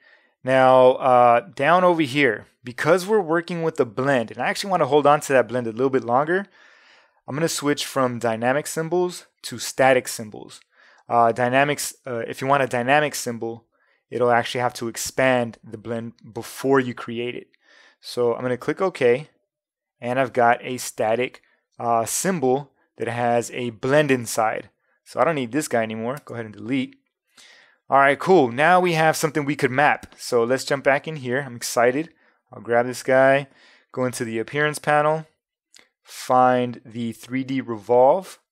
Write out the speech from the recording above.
Now, down over here, because we're working with a blend, and I actually want to hold on to that blend a little bit longer, I'm going to switch from dynamic symbols to static symbols. Dynamics, if you want a dynamic symbol, it'll actually have to expand the blend before you create it. So I'm going to click OK, and I've got a static symbol that has a blend inside. So I don't need this guy anymore. Go ahead and delete. All right, cool. Now we have something we could map. So let's jump back in here. I'm excited. I'll grab this guy, go into the appearance panel, find the 3D revolve.